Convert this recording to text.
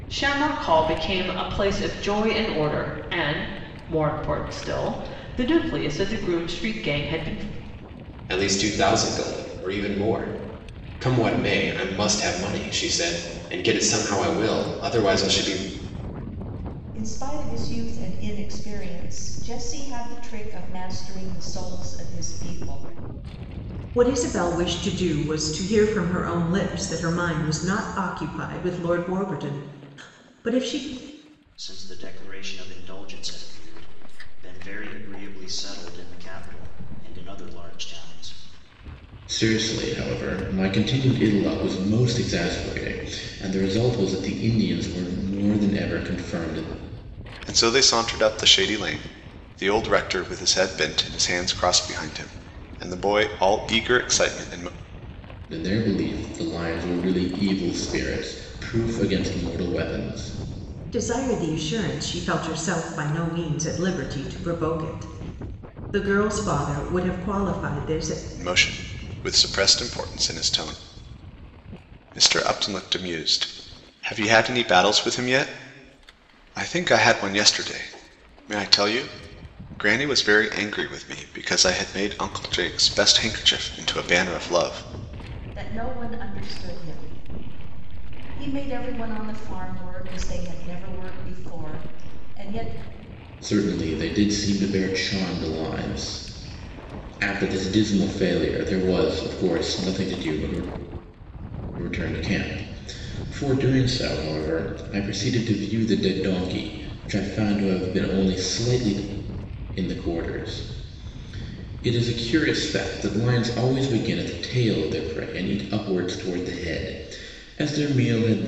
Shamrock Hall became a place of joy and order, and, more important still, the nucleus of the Groom Street Gang had been... At least 2,000 gold, or even more. Come what may, I must have money, she said, and get it somehow I will, otherwise I should be... In spite of his youth and inexperience, Jesse had the trick of mastering the souls of his people. What Isabel wished to do was to hear from her own lips that her mind was not occupied with Lord Warburton. But if she... Since the Declaration of Indulgence had appeared, been very agreeably settled in the capital and in other large towns. Seriously, however, my continued ill luck was most exasperating, and the result was that the Indians were more than ever confirmed. And so they sauntered up the shady lane, the old rector with his head bent and his hands crossed behind him, and the boy all eager excitement and... In their belief, the lions were really evil spirits, proof against mortal weapons. Desired the assurance, she felt herself by no means at liberty to provoke it. The girl's father would have qualified this emotion with suppressed importance in his tone. Mr. Upton looked amused. Have you had any battles with him yet? I think I had one yesterday. May I tell you? Granny was very angry with me because I had made Uncle Jake's best handkerchief into a banner of love. That no one understood him. He made everyone on the farm work as they had never worked before, and yet... Certainly, they did seem to bear charmed lives. After this dismal failure, there was, of course, nothing to do but return to camp. Before doing so, however, I proceeded to view the dead donkey, which I found to have been only slightly in the quarters. It is a curious fact that lions always begin at the tail of their prey and eat upwards toward the head, as their meal had